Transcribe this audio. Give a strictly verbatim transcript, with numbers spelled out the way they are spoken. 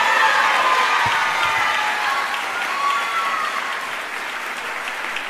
(no speech)